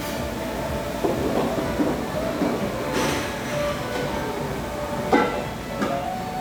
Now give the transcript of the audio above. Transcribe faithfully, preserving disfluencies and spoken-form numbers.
(no speech)